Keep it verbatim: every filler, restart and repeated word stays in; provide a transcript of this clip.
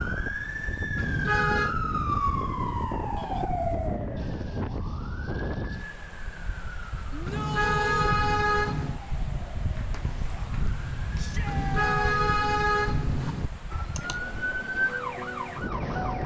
(no speech)